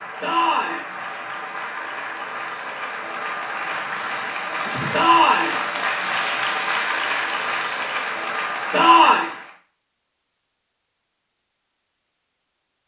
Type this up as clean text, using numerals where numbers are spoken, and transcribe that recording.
Die! Die! Die!